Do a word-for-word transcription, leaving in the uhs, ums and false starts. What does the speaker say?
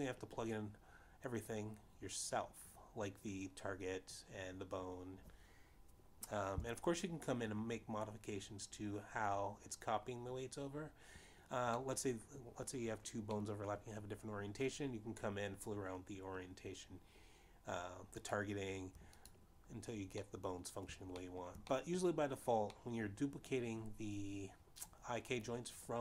You have to plug in everything yourself, like the target and the bone. Um, and of course you can come in and make modifications to how it's copying the weights over. Uh, let's say let's say you have two bones overlapping and have a different orientation. You can come in and fool around with the orientation, uh, the targeting, until you get the bones functioning the way you want. But usually by default, when you're duplicating the I K joints from